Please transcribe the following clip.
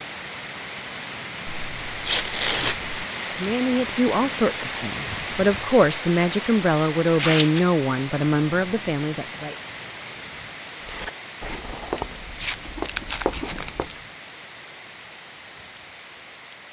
commanding it to do all sorts of things. But of course, the magic umbrella would obey no one but a member of the family that right.